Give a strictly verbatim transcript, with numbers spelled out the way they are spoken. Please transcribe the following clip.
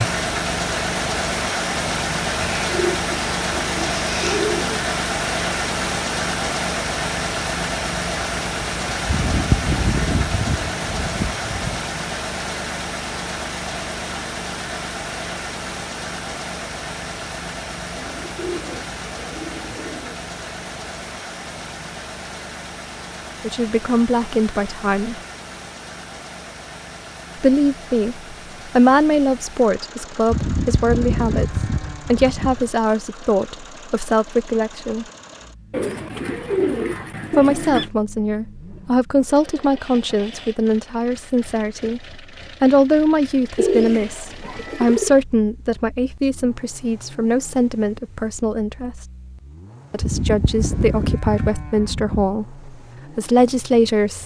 which had become blackened by time. Believe me, a man may love sport, his club, his worldly habits, and yet have his hours of thought, of self-recollection. For myself, Monseigneur, I have consulted my conscience with an entire sincerity, and although my youth has been amiss, I am certain that my atheism proceeds from no sentiment of personal interest. Let us judges the occupied Westminster Hall, as legislators